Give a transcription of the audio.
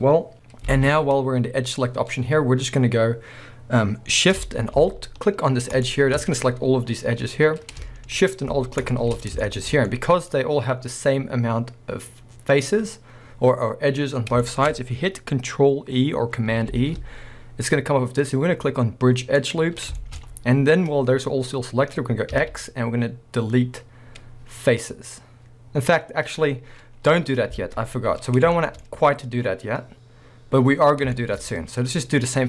well. And now while we're in the edge select option here, we're just going to go Shift and Alt, click on this edge here. That's going to select all of these edges here. Shift and Alt, click on all of these edges here. And because they all have the same amount of faces or edges on both sides, if you hit Control E or Command E, it's going to come up with this. We're going to click on Bridge Edge Loops. And then while those are all still selected, we're going to go X and we're going to delete faces. In fact, actually, don't do that yet. I forgot. So we don't want to quite do that yet, but we are going to do that soon. So let's just do the same